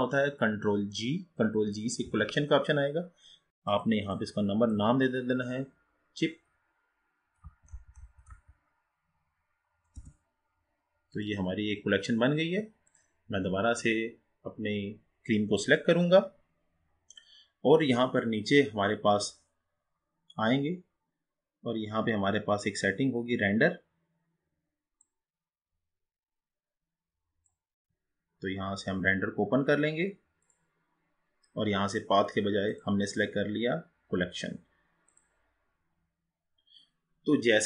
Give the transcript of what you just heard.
होता है कंट्रोल जी से कलेक्शन का ऑप्शन आएगा। आपने यहाँ पे इसका नंबर नाम दे देना है चिप। तो ये हमारी एक कलेक्शन बन गई है। मैं दोबारा से अपने क्रीम को सिलेक्ट करूँगा और यहाँ पर नीचे हमारे पास आएंगे और यहाँ पे हमारे पास एक सेटिंग होगी रेंडर। तो यहाँ से हम रेंडर को ओपन कर लेंगे और यहाँ से पाथ के बजाय हमने सेलेक्ट कर लिया कलेक्शन। तो जैसे